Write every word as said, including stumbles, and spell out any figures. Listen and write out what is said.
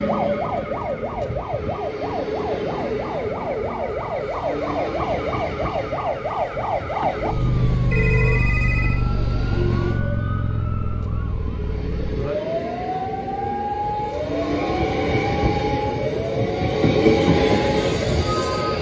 (no speech)